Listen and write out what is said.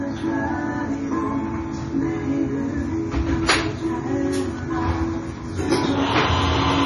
(no speech)